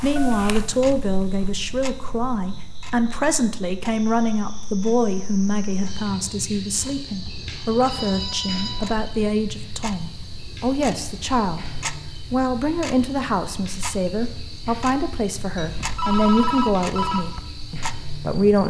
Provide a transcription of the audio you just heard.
Meanwhile, the tall girl gave a shrill cry, and presently came running up the boy whom Maggie had passed as he was sleeping, a rough urchin about the age of Tom. "Oh yes, the child. Well, bring her into the house, Mrs. Saver. I'll find a place for her, and then you can go out with me. But we don't